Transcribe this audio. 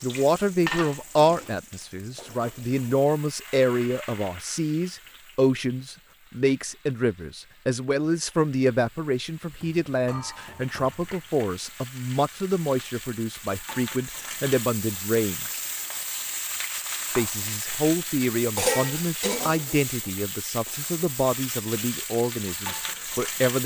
The water vapor of our atmosphere is derived from the enormous area of our seas, oceans, lakes and rivers, as well as from the evaporation from heated lands and tropical forests of much of the moisture produced by frequent and abundant rains. Bases his whole theory on the fundamental identity of the substance of the bodies of living organisms wherever